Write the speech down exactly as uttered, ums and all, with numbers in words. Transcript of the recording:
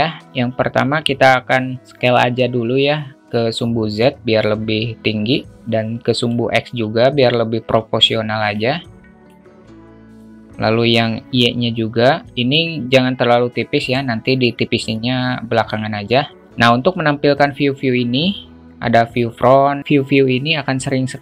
Ya, yang pertama kita akan scale aja dulu ya ke sumbu Z biar lebih tinggi dan ke sumbu X juga biar lebih proporsional aja. Lalu yang Y-nya juga, ini jangan terlalu tipis ya, nanti ditipisinnya belakangan aja. Nah, untuk menampilkan view-view ini, ada view front. View-view ini akan sering